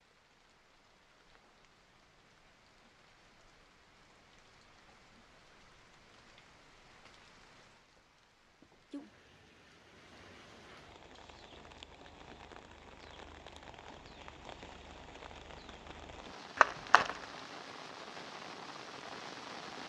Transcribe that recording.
(no speech)